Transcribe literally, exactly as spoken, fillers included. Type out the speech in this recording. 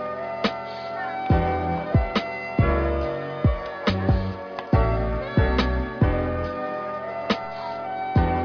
(no speech)